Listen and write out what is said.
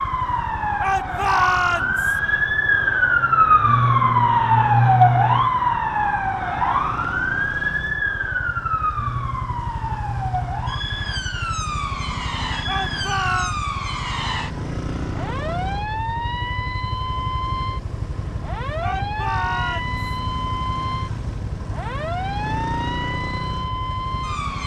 Advance!